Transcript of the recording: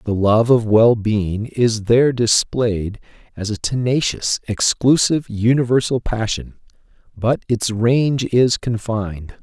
The love of well-being is there displayed as a tenacious, exclusive, universal passion, but its range is confined.